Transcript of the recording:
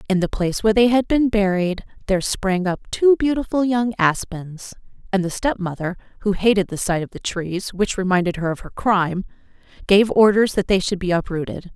In the place where they had been buried, there sprang up 2 beautiful young aspens, and the stepmother, who hated the sight of the trees, which reminded her of her crime, gave orders that they should be uprooted.